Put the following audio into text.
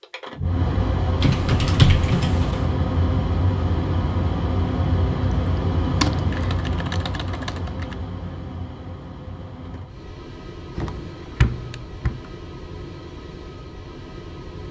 (no speech)